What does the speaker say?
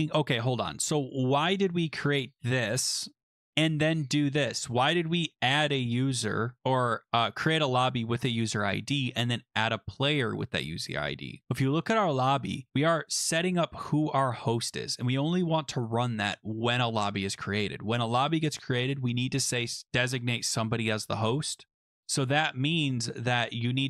Okay, hold on. So why did we create this and then do this? Why did we add a user or create a lobby with a user ID and then add a player with that user ID? If you look at our lobby, we are setting up who our host is, and we only want to run that when a lobby is created. When a lobby gets created, we need to say designate somebody as the host. So that means that you need